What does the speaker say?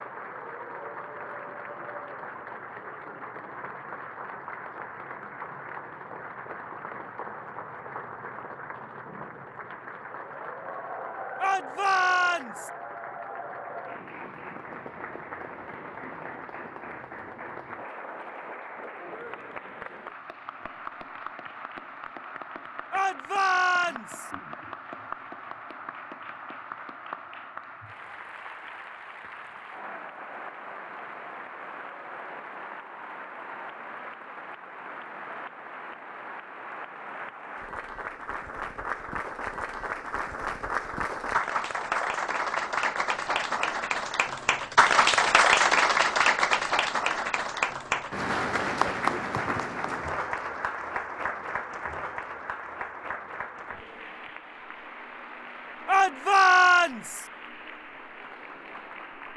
Advance! Advance! Advance!